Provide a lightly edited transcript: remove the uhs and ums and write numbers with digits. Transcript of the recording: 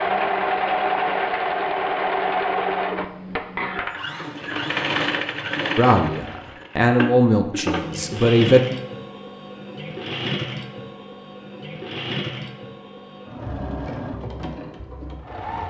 Ralia, animal milk cheese, but a